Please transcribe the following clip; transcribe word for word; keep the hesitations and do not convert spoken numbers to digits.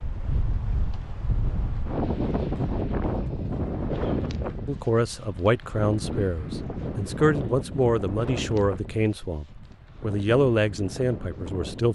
Chorus of white-crowned sparrows, and skirted once more the muddy shore of the cane swamp, where the yellow legs and sandpipers were still